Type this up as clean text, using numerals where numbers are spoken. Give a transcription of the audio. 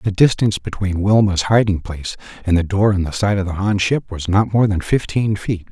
The distance between Wilma's hiding place and the door in the side of the Han ship was not more than 15 feet.